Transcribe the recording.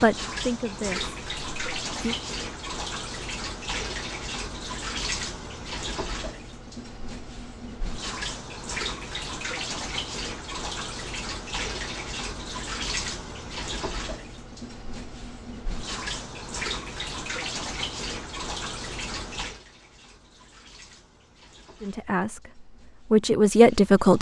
But think of this. To ask, which it was yet difficult